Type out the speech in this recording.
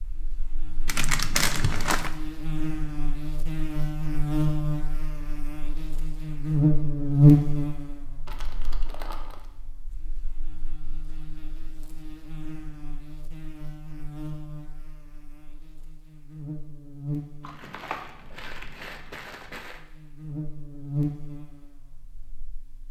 (no speech)